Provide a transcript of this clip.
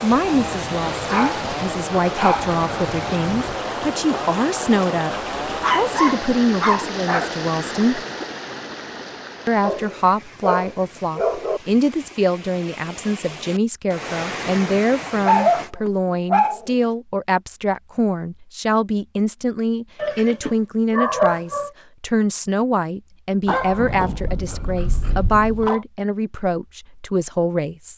My Mrs. Ralston. Mrs. White helped her off with her things. But you are snowed up. I'll see to putting your horse away, Mr. Ralston. After hop, fly, or flop into this field during the absence of Jimmy Scarecrow, and therefrom purloin, steal, or abstract corn, shall be instantly, in a twinkling and a trice, turned snow white, and be ever after a disgrace, a byword, and a reproach to his whole race.